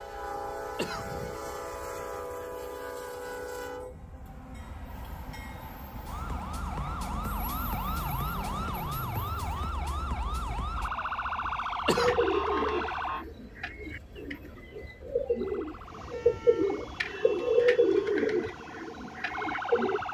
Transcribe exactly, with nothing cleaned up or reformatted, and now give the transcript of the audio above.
(no speech)